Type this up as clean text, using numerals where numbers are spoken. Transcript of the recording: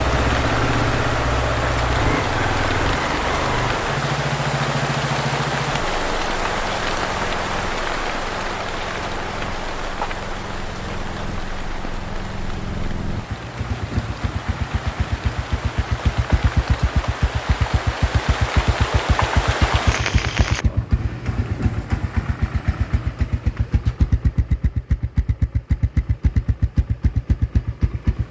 (no speech)